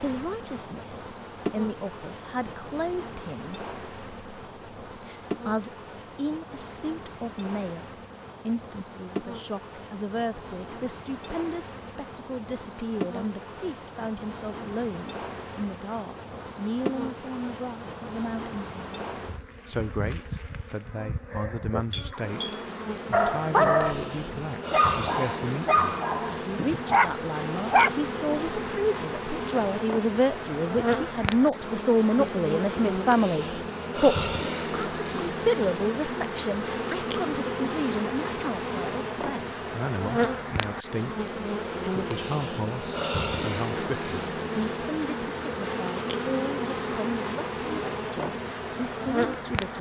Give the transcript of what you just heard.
His righteousness in the office had clothed him as in a suit of mail. Instantly, with a shock as of earthquake, this stupendous spectacle disappeared, and the priest found himself alone, in the dark, kneeling upon the grass of the mountainside. "So great," said they, "are the demands of state, the tithe of all that we collect will scarcely meet them." As he reached that landmark, he saw with approval that punctuality was a virtue of which he had not the sole monopoly in the Smith family. But, after considerable reflection, I have come to the conclusion that my character elsewhere. "An animal, now extinct, which was half horse and half griffin," intended to signify all that comes roughly of nature. He soared through the